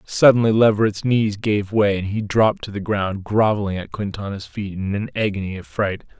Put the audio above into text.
Suddenly, Leverett's knees gave way, and he dropped to the ground, groveling at Quintana's feet in an agony of fright.